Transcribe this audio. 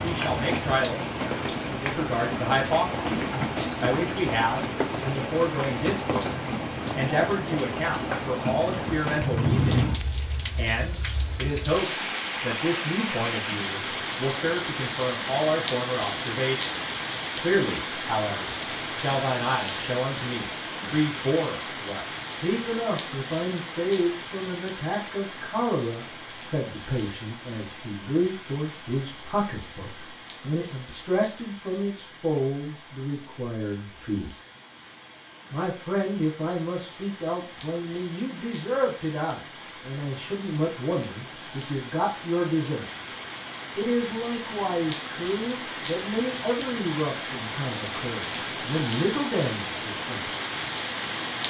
We shall make trial with regard to the hypothesis by which we have, in the foregoing discourse, endeavored to account for all experimental reasoning, and it is hoped that this new point of view will serve to confirm all our former observations. Clearly, however, shall thine eyes show unto me 3/4 what? Deep enough if I'm saved from an attack of cholera, said the patient as he drew forth his pocketbook and abstracted from its folds the required fee. My friend, if I must speak out plainly, you deserve to die, and I shouldn't much wonder if you got your desert. It is likewise true that many other eruptions have occurred when little damage was done.